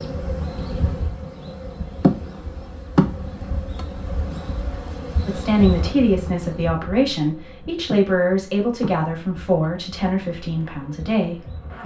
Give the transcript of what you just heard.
Notwithstanding the tediousness of the operation, each laborer is able to gather from 4 to 10 or 15 pounds a day.